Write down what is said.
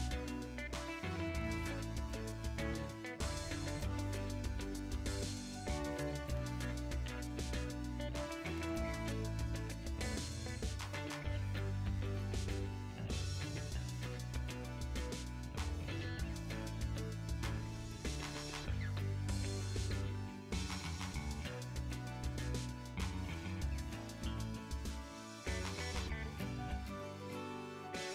(no speech)